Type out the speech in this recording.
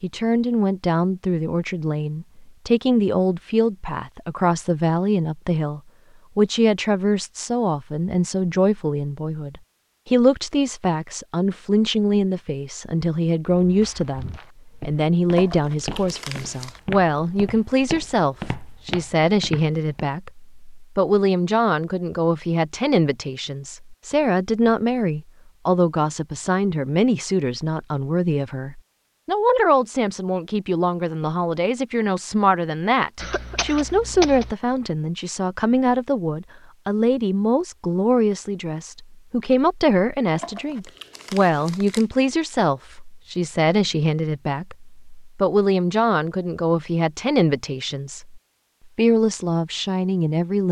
He turned and went down through the orchard lane, taking the old field path across the valley and up the hill, which he had traversed so often and so joyfully in boyhood. He looked these facts unflinchingly in the face until he had grown used to them, and then he laid down his course for himself. "Well, you can please yourself," she said as she handed it back. "But William John couldn't go if he had 10 invitations. Sarah did not marry, although gossip assigned her many suitors not unworthy of her. "No wonder old Samson won't keep you longer than the holidays if you're no smarter than that." She was no sooner at the fountain than she saw coming out of the wood a lady most gloriously dressed, who came up to her and asked a drink. "Well, you can please yourself," she said as she handed it back. "But William John couldn't go if he had 10 invitations." Fearless love shining in every